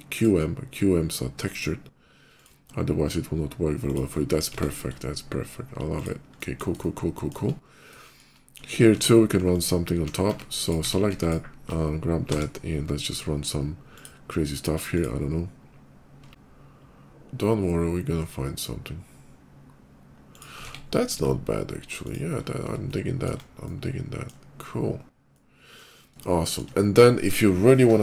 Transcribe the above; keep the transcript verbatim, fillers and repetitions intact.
Q M. Q Ms are textured. Otherwise it will not work very well for you. That's perfect. That's perfect. I love it. Okay, cool, cool, cool, cool, cool. Here too, we can run something on top. So select that, uh, grab that, and let's just run some crazy stuff here. I don't know. Don't worry, we're gonna find something. That's not bad, actually. Yeah, that, I'm digging that. I'm digging that. Cool. Awesome. And then if you really want